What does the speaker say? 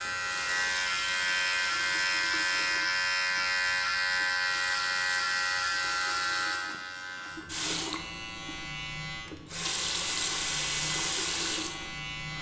(no speech)